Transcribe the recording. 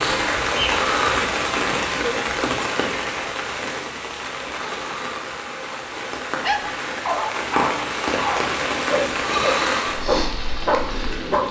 (no speech)